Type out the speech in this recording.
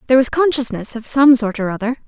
There was consciousness of some sort or other,